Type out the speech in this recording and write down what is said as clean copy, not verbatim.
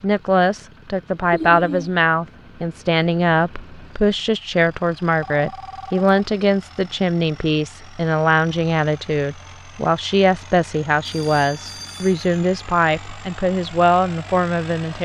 Nicholas took the pipe out of his mouth and, standing up, pushed his chair towards Margaret. He leant against the chimney-piece in a lounging attitude, while she asked Bessie how she was, resumed his pipe, and put his well in the form of an